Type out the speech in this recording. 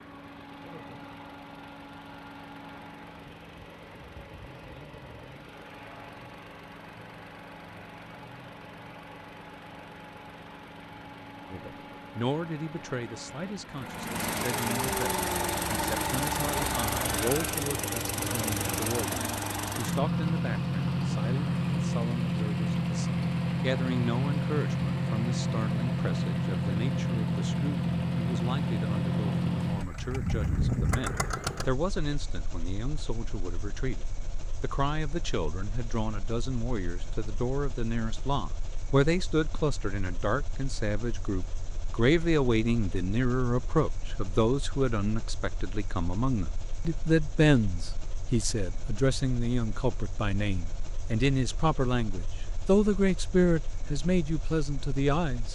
Nor did he betray the slightest consciousness of begging any credit, except when his heart was high, rolled toward the dusty corner of the warrior, who stalked in the background, silent and sullen observers of the scene, gathering no encouragement from this startling presage of the nature of the scrutiny he was likely to undergo from the more mature judges of the men. There was an instant when the young soldier would have retreated. The cry of the children had drawn a dozen warriors to the door of the nearest lodge, where they stood clustered in a dark and savage group, gravely awaiting the nearer approach of those who had unexpectedly come among them. "That bends," he said, addressing the young culprit by name, and in his proper language, "though the Great Spirit has made you pleasant to the eyes,